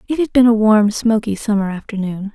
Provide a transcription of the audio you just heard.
It had been a warm, smoky summer afternoon.